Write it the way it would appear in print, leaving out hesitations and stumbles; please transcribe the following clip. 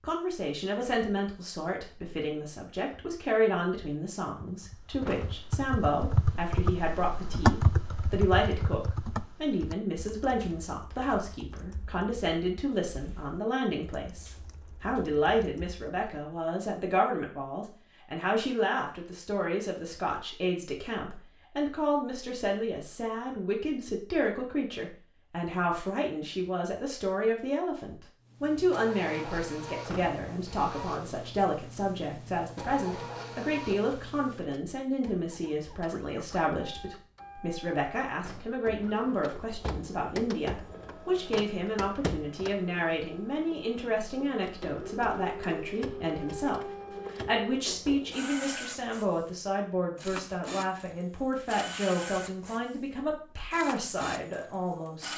Conversation of a sentimental sort, befitting the subject, was carried on between the songs, to which Sambo, after he had brought the tea, the delighted cook, and even Mrs. Blenkinsop, the housekeeper, condescended to listen on the landing-place. How delighted Miss Rebecca was at the government balls, and how she laughed at the stories of the Scotch aides-de-camp, and called Mr. Sedley a sad, wicked, satirical creature, and how frightened she was at the story of the elephant. When two unmarried persons get together and talk upon such delicate subjects as the present, a great deal of confidence and intimacy is presently established. Miss Rebecca asked him a great number of questions about India, which gave him an opportunity of narrating many interesting anecdotes about that country and himself, at which speech even Mr. Sambo at the sideboard burst out laughing, and poor fat Joe felt inclined to become a parasite almost.